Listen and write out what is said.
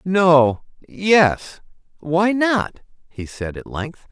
"No, yes. Why not?" he said at length.